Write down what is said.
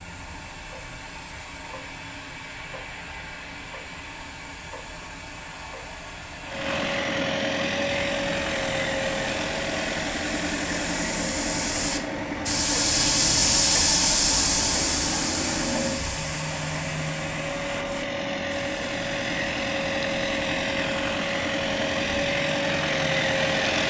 (no speech)